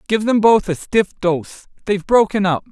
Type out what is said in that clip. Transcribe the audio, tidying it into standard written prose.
Give them both a stiff dose. They've broken up.